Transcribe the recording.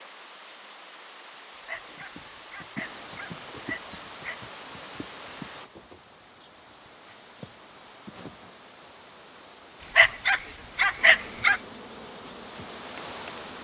(no speech)